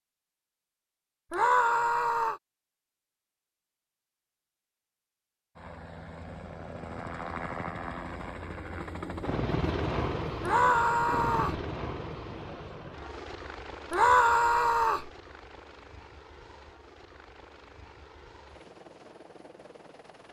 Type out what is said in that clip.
(no speech)